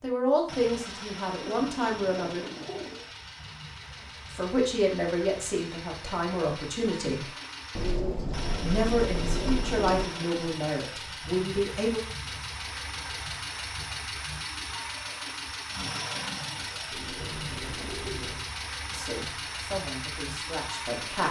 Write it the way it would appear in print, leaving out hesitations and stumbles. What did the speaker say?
They were all things that he had at one time or another, for which he had never yet seemed to have time or opportunity. Never in his future life of noble merit would he be able so someone had been scratched by the cat.